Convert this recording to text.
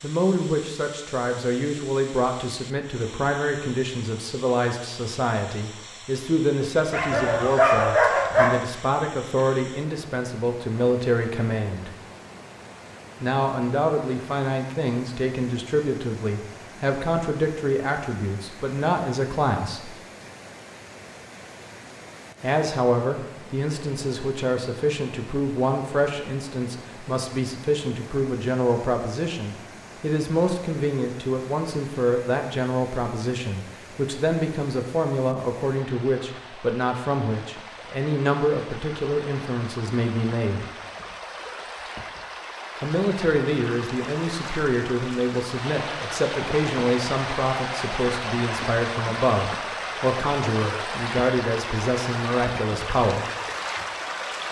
The mode in which such tribes are usually brought to submit to the primary conditions of civilized society is through the necessities of warfare and the despotic authority indispensable to military command. Now, undoubtedly finite things, taken distributively, have contradictory attributes, but not as a class. As, however, the instances which are sufficient to prove one fresh instance must be sufficient to prove a general proposition, it is most convenient to at once infer that general proposition, which then becomes a formula according to which, but not from which, any number of particular inferences may be made. A military leader is the only superior to whom they will submit, except occasionally some prophet supposed to be inspired from above, or conjurer regarded as possessing miraculous power.